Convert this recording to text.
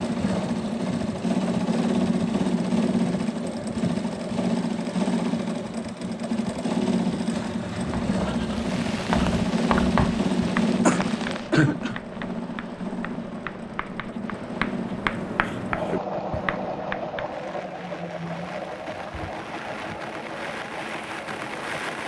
(no speech)